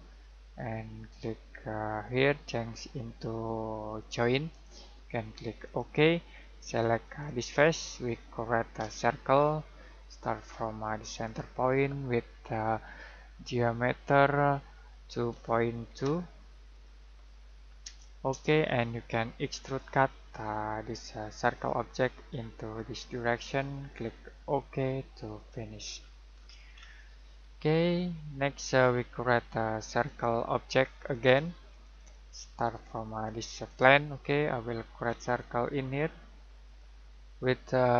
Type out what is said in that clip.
and click here, change into join. Can click OK. Select this face with correct circle. Start from the center point with diameter 2.2. OK, and you can extrude cut this circle object into this direction. Click OK to finish. Okay, next we create a circle object again. Start from this plane. Okay, I will create circle in here with